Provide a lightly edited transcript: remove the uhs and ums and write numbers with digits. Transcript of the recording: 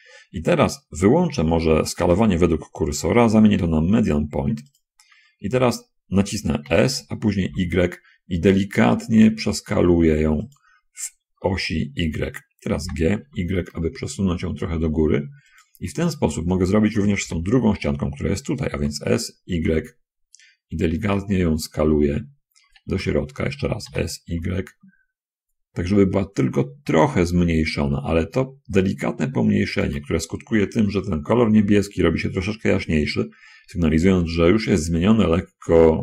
I teraz wyłączę może skalowanie według kursora, zamienię to na median point. I teraz nacisnę S, a później Y i delikatnie przeskaluję ją w osi Y. Teraz G, Y, aby przesunąć ją trochę do góry. I w ten sposób mogę zrobić również z tą drugą ścianką, która jest tutaj, a więc S, Y i delikatnie ją skaluję do środka. Jeszcze raz S, Y. Tak, żeby była tylko trochę zmniejszona, ale to delikatne pomniejszenie, które skutkuje tym, że ten kolor niebieski robi się troszeczkę jaśniejszy, sygnalizując, że już jest zmienione lekko